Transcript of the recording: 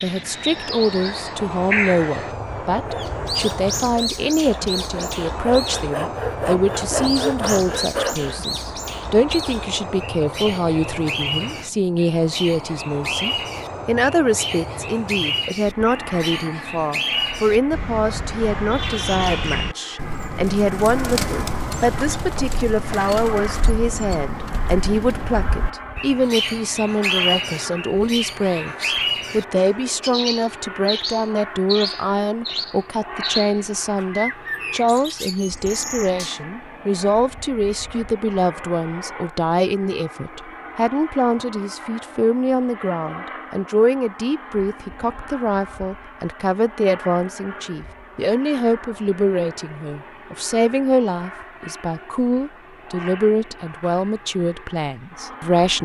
They had strict orders to harm no one, but should they find any attempting to approach them, they were to seize and hold such persons. Don't you think you should be careful how you threaten him, seeing he has you at his mercy? In other respects, indeed, it had not carried him far, for in the past he had not desired much, and he had won little. But this particular flower was to his hand, and he would pluck it, even if he summoned Arrakis and all his braves. Would they be strong enough to break down that door of iron or cut the chains asunder? Charles, in his desperation, resolved to rescue the beloved ones or die in the effort. Hadden planted his feet firmly on the ground, and drawing a deep breath, he cocked the rifle and covered the advancing chief. The only hope of liberating her, of saving her life, is by cool, deliberate and well-matured plans. Rational.